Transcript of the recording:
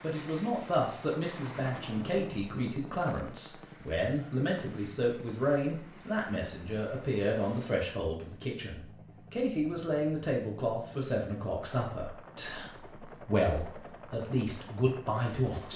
But it was not thus that Mrs. Batch and Katy greeted Clarence, when, lamentably soaked with rain, that messenger appeared on the threshold of the kitchen. Katy was laying the tablecloth for 7 o'clock supper. "Well, at least good-bye to Oxford!"